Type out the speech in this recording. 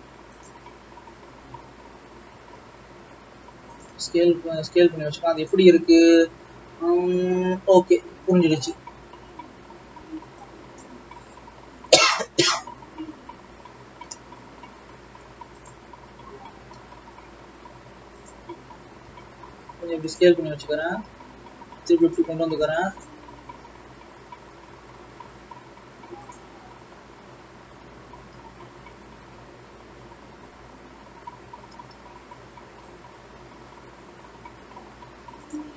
Scale பண்ணி வச்சுக்கலாம். அது எப்படி இருக்கு? ஓகே, புரிஞ்சிடுச்சு. கொஞ்சம் இப்படி ஸ்கேல் பண்ணி வச்சுக்கிறேன். திருப்பி இப்படி கொண்டு வந்துக்கிறேன்.